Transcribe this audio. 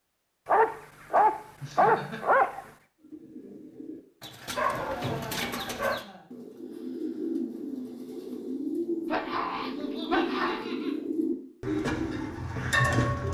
(no speech)